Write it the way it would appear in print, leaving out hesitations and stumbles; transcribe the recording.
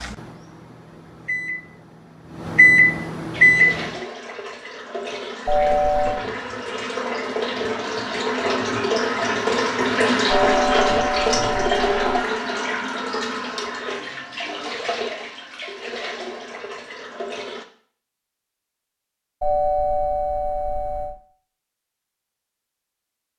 (no speech)